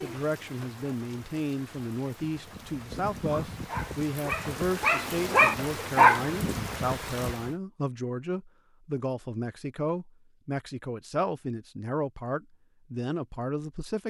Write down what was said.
The direction has been maintained from the northeast to the southwest. We have traversed the states of North Carolina, South Carolina, of Georgia, the Gulf of Mexico, Mexico itself in its narrow part, then a part of the Pacific